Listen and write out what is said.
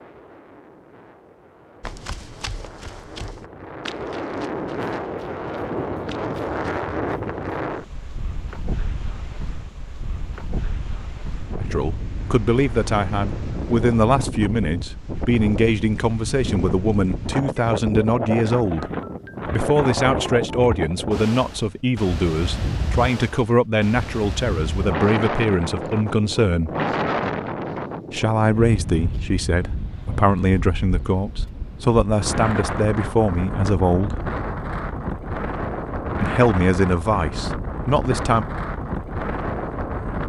Could believe that I had, within the last few minutes, been engaged in conversation with a woman 2,000 and odd years old. Before this outstretched audience were the knots of evildoers trying to cover up their natural terrors with a brave appearance of unconcern. "Shall I raise thee," she said, apparently addressing the corpse, "so that thou standest there before me as of old?" And held me as in a vice, not this time